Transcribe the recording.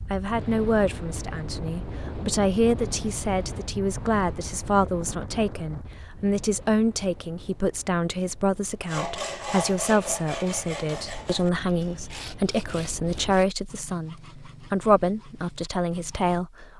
I've had no word from Mr. Anthony, but I hear that he said that he was glad that his father was not taken, and that his own taking he puts down to his brother's account, as yourself, sir, also did, on the hangings, and Icarus in the chariot of the sun. And Robin, after telling his tale,